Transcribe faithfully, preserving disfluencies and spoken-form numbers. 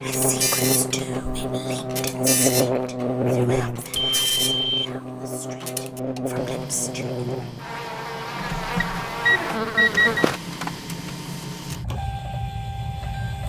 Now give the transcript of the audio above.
The secrets to a malignant state throughout the street from lips to